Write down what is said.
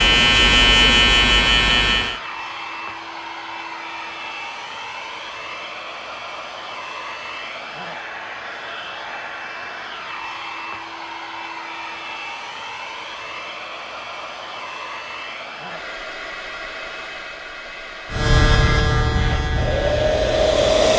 (no speech)